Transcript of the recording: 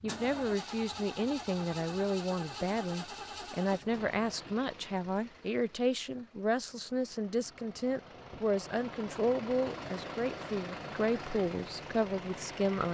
You've never refused me anything that I really wanted badly, and I've never asked much, have I? Irritation, restlessness, and discontent were as uncontrollable as great fear, gray pools covered with skim ice.